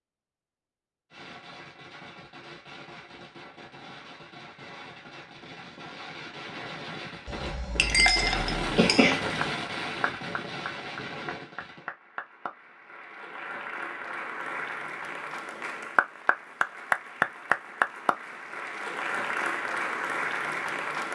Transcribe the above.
(no speech)